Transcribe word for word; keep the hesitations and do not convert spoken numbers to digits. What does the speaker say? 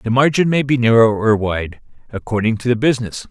The margin may be narrow or wide, according to the business.